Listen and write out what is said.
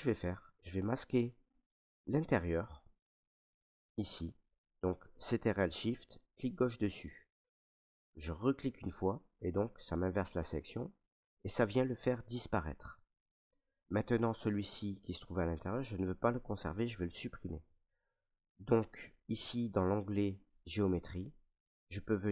je vais faire, je vais masquer l'intérieur ici. Donc CTRL Shift, clic gauche dessus. Je reclique une fois et donc ça m'inverse la sélection et ça vient le faire disparaître. Maintenant celui-ci qui se trouve à l'intérieur, je ne veux pas le conserver, je vais le supprimer. Donc ici dans l'onglet géométrie, je peux venir